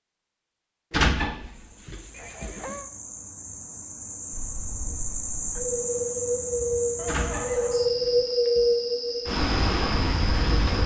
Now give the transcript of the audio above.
(no speech)